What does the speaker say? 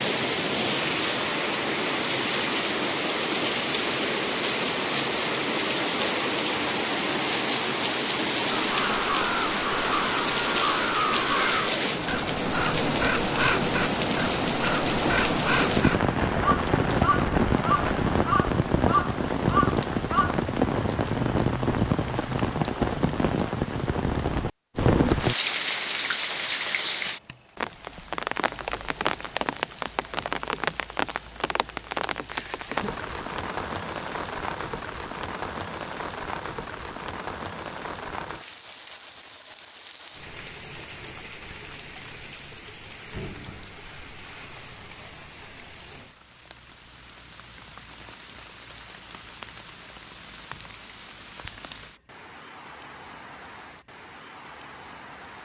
(no speech)